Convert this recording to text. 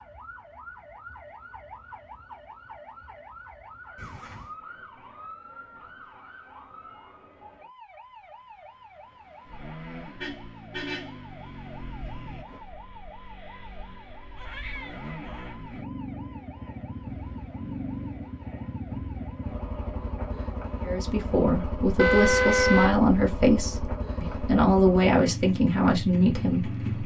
Years before, with a blissful smile on her face, and all the way I was thinking how I should meet him.